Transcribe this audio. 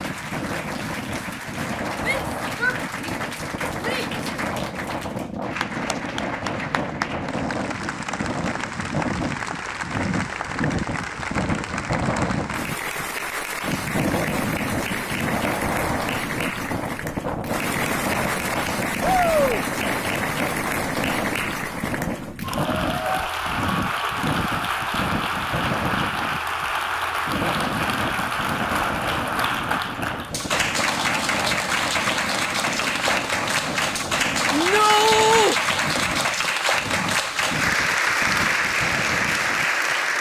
(no speech)